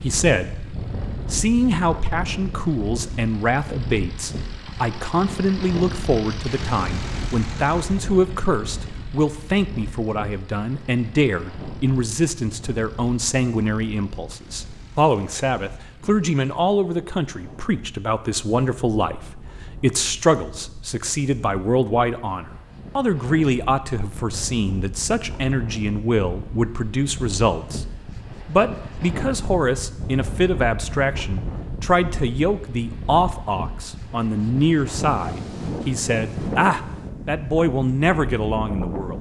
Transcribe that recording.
He said, "Seeing how passion cools and wrath abates, I confidently look forward to the time when thousands who have cursed will thank me for what I have done and dared in resistance to their own sanguinary impulses." Following Sabbath, clergymen all over the country preached about this wonderful life, its struggles succeeded by worldwide honor. Father Greeley ought to have foreseen that such energy and will would produce results. But because Horace, in a fit of abstraction, tried to yoke the off ox on the near side, he said, "That boy will never get along in the world."